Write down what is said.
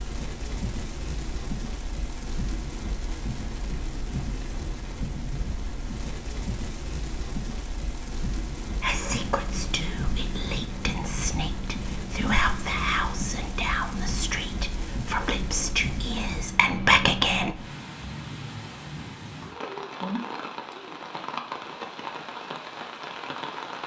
As secrets do, it leaked and sneaked throughout the house and down the street, from lips to ears and back again.